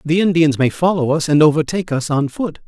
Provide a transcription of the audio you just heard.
The Indians may follow us and overtake us on foot.